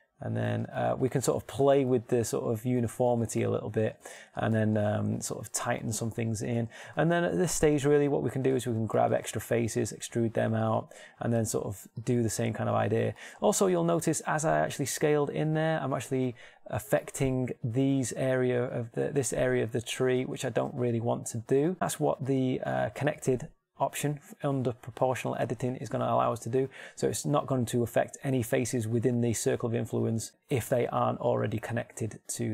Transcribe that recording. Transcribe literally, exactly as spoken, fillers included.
And then uh, we can sort of play with the sort of uniformity a little bit, and then um, sort of tighten some things in. And then at this stage, really, what we can do is we can grab extra faces, extrude them out, and then sort of do the same kind of idea. Also, you'll notice as I actually scaled in there, I'm actually affecting these area of the, this area of the tree, which I don't really want to do. That's what the uh, connected option under proportional editing is going to allow us to do. So it's not going to affect any faces within the circle of influence if they aren't already connected to